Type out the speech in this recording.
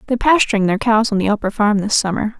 They're pasturing their cows on the upper farm this summer.